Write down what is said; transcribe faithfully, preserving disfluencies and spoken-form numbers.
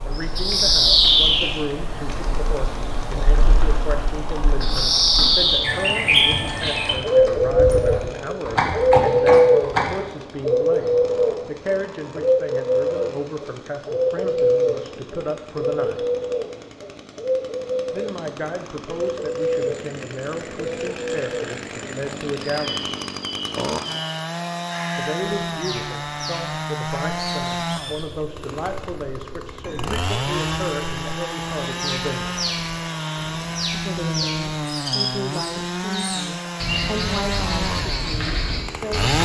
Reaching the house, one of the grooms who took the horses, in answer to a question from Linton, said that Carl and Missus Ashford had arrived about an hour ago, and that while the horses being delayed, the carriage in which they had driven over from Castle Crampton was to put up for the night. Then my guide proposed that we should ascend a narrow twisting staircase that led to a gallery. The day was beautiful, soft with a bright sun, one of those delightful days which so frequently occur in the early part of November. The